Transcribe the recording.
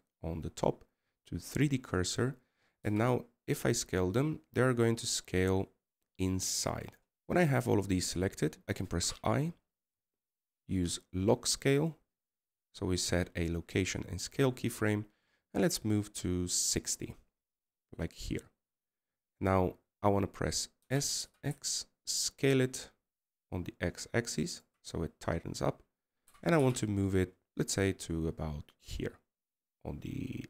on the top to 3D cursor. And now if I scale them, they're going to scale inside. When I have all of these selected, I can press I, use lock scale. So we set a location and scale keyframe, and let's move to 60, like here. Now I want to press SX, scale it on the X axis, so it tightens up. And I want to move it, let's say, to about here on the